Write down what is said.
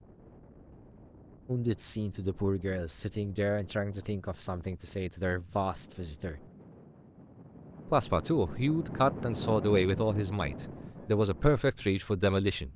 Wounded scene to the poor girl, sitting there and trying to think of something to say to their vast visitor. Passepartout hewed, cut, and sawed away with all his might. There was a perfect reach for demolition.